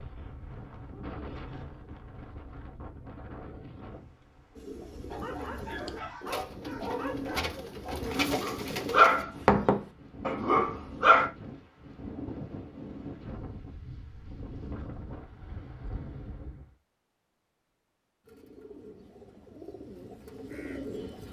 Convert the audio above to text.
(no speech)